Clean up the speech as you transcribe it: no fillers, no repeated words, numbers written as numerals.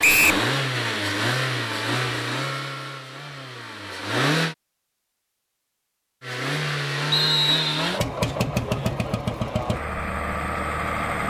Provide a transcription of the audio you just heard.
(no speech)